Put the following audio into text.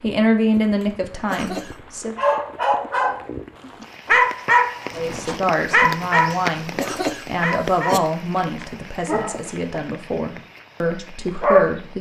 He intervened in the nick of time. Cigars and wine, and above all, money to the peasants as he had done before. To her,